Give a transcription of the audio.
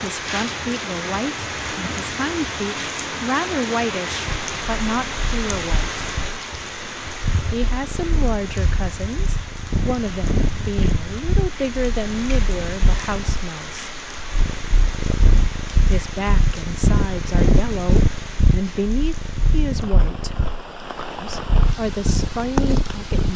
His front feet were white and his hind feet rather whitish, but not pure white. He has some larger cousins, one of them being a little bigger than Nibbler the House Mouse. His back and sides are yellow, and beneath he is white. These are the spiny pocket